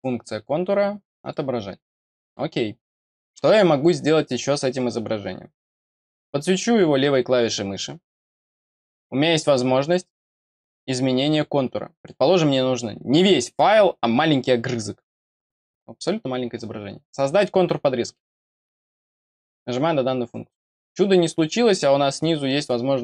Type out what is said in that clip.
Функция контура отображать. Окей. Что я могу сделать еще с этим изображением? Подсвечу его левой клавишей мыши. У меня есть возможность изменения контура. Предположим, мне нужно не весь файл, а маленький огрызок. Абсолютно маленькое изображение. Создать контур подрезки. Нажимаем на данную функцию. Чудо не случилось, а у нас снизу есть возможность